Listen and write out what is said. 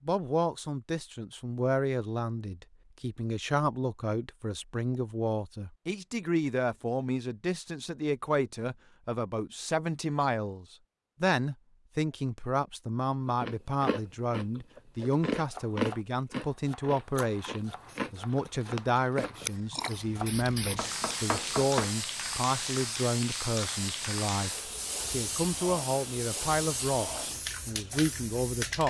Bob walked some distance from where he had landed, keeping a sharp lookout for a spring of water. Each degree, therefore, means a distance at the equator of about 70 miles. Then, thinking perhaps the man might be partly drowned, the young castaway began to put into operation as much of the directions as he remembered for restoring partially drowned persons to life. He had come to a halt near a pile of rocks and was leaping over the top